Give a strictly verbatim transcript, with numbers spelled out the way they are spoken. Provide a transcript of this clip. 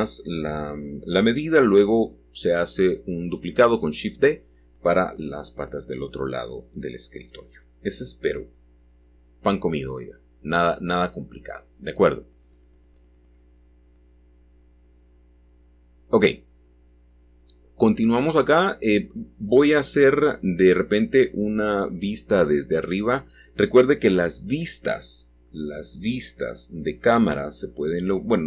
la, la medida, luego se hace un duplicado con Shift D para las patas del otro lado del escritorio. Eso espero. Pan comido, oiga. Nada, nada complicado. ¿De acuerdo? Ok. Continuamos acá. Eh, voy a hacer de repente una vista desde arriba. Recuerde que las vistas, las vistas de cámara se pueden... Bueno,